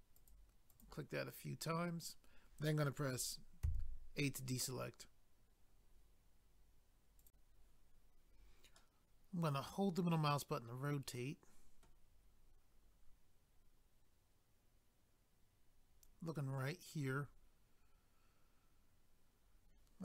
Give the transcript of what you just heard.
Click that a few times. Then I'm going to press A to deselect. I'm going to hold the middle mouse button to rotate. Looking right here.